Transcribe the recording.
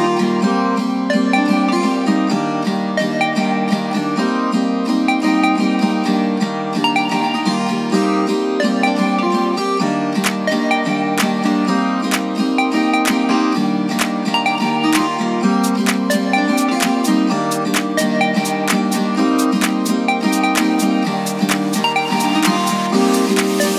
(no speech)